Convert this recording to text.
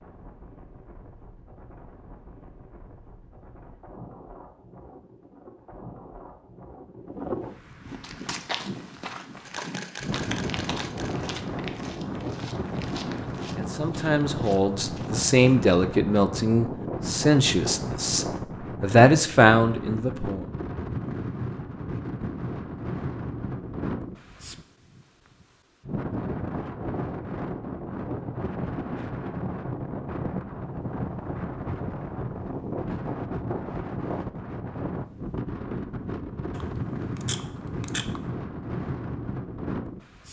And sometimes holds the same delicate melting sensuousness that is found in the poem.